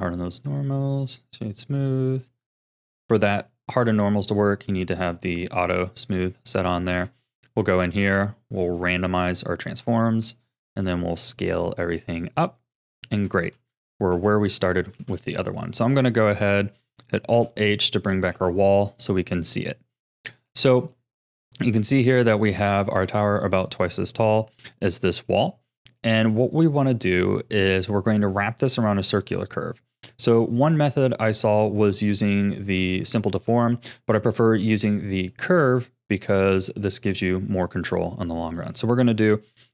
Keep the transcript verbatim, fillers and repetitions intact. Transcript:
harden those normals, shade smooth. For that harden normals to work, you need to have the auto smooth set on there. We'll go in here, we'll randomize our transforms, and then we'll scale everything up. And great, we're where we started with the other one. So I'm gonna go ahead, hit Alt H to bring back our wall so we can see it. So you can see here that we have our tower about twice as tall as this wall. And what we wanna do is we're going to wrap this around a circular curve. So one method I saw was using the simple deform, but I prefer using the curve because this gives you more control in the long run. So we're gonna do